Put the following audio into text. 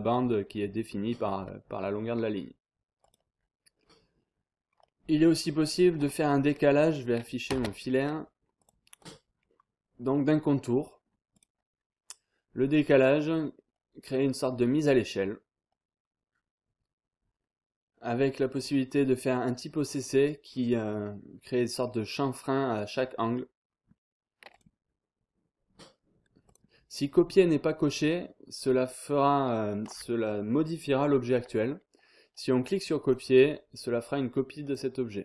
bande qui est définie par la longueur de la ligne. Il est aussi possible de faire un décalage, je vais afficher mon filaire, donc d'un contour. Le décalage crée une sorte de mise à l'échelle, avec la possibilité de faire un type OCC qui crée une sorte de chanfrein à chaque angle. Si copier n'est pas coché, cela modifiera l'objet actuel. Si on clique sur copier, cela fera une copie de cet objet.